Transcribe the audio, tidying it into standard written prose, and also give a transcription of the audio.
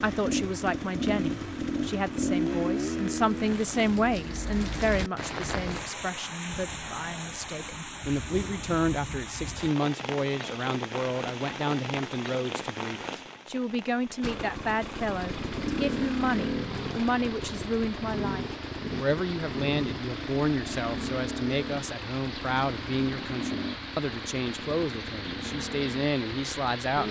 I thought she was like my Jenny. She had the same voice, and something the same ways, and very much the same expression, but I am mistaken. When the fleet returned after its 16-month voyage around the world, I went down to Hampton Roads to greet it. She will be going to meet that bad fellow, to give him money, the money which has ruined my life. Wherever you have landed, you have borne yourself so as to make us at home proud of being your countrymen. Mother to change clothes with him. She stays in and he slides out.